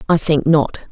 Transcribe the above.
I think not.